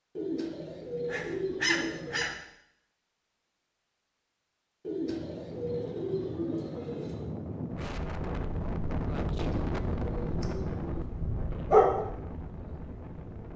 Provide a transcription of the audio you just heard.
Got you.